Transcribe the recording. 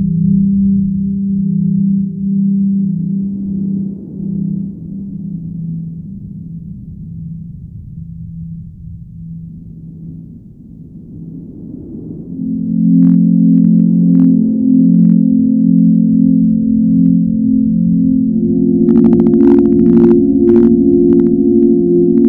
(no speech)